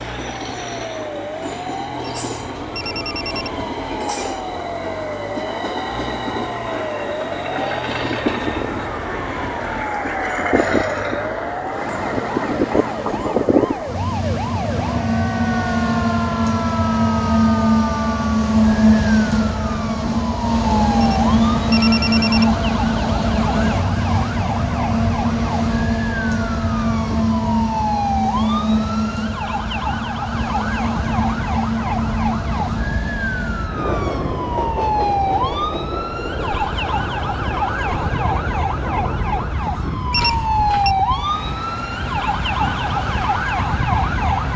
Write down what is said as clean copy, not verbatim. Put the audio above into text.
(no speech)